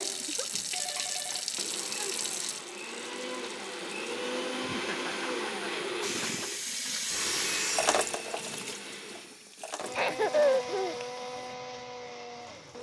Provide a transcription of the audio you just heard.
(no speech)